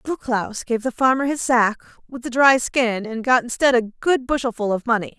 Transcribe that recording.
Buklaus gave the farmer his sack with the dry skin and got instead a good bushelful of money.